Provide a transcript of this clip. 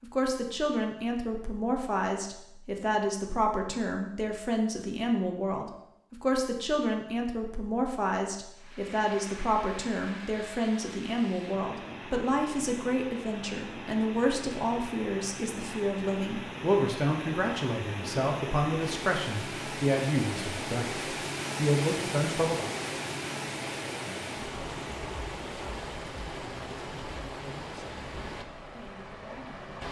Of course, the children anthropomorphized, if that is the proper term, their friends of the animal world. Of course, the children anthropomorphized, if that is the proper term, their friends of the animal world. But life is a great adventure, and the worst of all fears is the fear of living. Wolverstone congratulated himself upon the discretion he had used with the dragon. He had looked French trouble up.